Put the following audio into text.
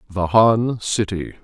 The Han City.